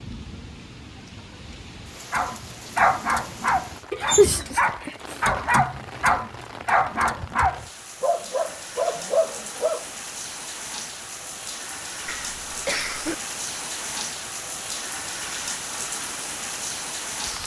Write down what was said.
(no speech)